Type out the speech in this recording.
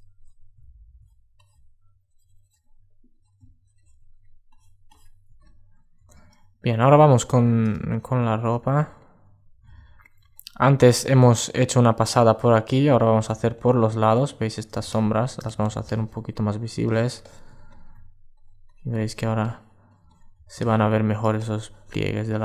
Bien, ahora vamos con la ropa. Antes hemos hecho una pasada por aquí, ahora vamos a hacer por los lados. ¿Veis estas sombras? Las vamos a hacer un poquito más visibles. Y veis que ahora se van a ver mejor esos pliegues de la